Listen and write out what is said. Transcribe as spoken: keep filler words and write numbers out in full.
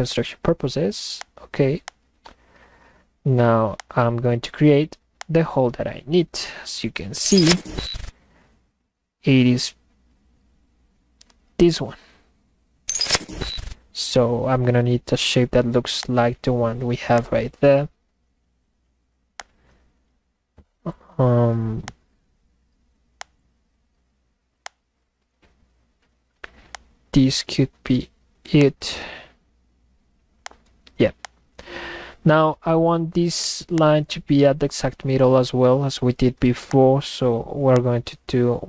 construction purposes. Okay, now I'm going to create the hole that I need. As you can see, it is this one. So I'm gonna need a shape that looks like the one we have right there. Um, this could be it. Yeah. Now I want this line to be at the exact middle as well as we did before, so we're going to do